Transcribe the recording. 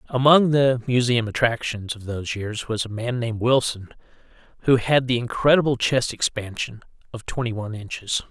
Among the museum attractions of those years was a man named Wilson, who had the incredible chest expansion of 21 inches.